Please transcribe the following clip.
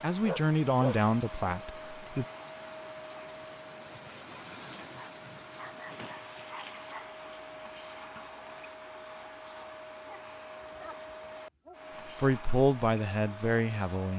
As we journeyed on down the Platte, for he pulled by the head very heavily.